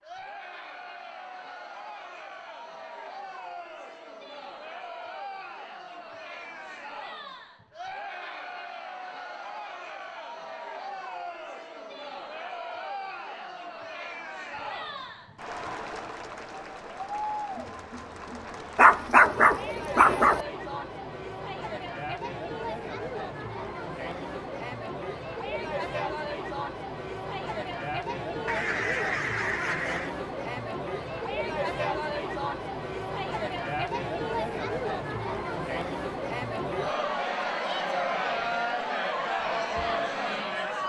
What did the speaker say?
(no speech)